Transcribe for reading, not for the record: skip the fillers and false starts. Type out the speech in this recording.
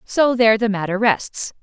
So there the matter rests.